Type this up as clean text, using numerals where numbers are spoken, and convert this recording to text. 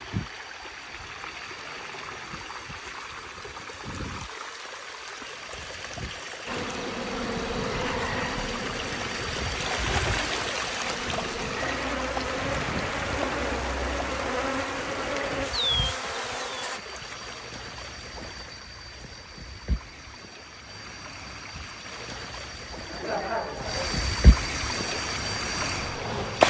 (no speech)